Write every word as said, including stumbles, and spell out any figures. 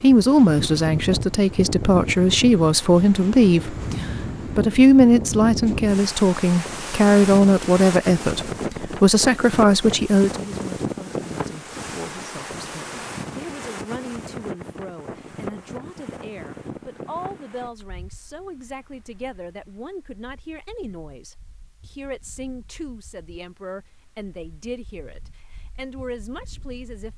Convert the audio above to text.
He was almost as anxious to take his departure as she was for him to leave, but a few minutes' light and careless talking, carried on at whatever effort, was a sacrifice which he owed to his motive for his self-respect. There was a running to and fro, and a draught of air, but all the bells rang so exactly together that one could not hear any noise. "Hear it sing too," said the Emperor, and they did hear it, and were as much pleased as if